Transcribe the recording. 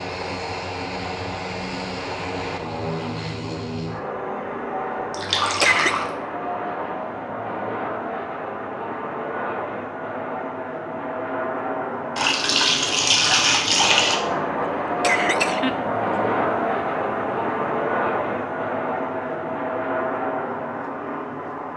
(no speech)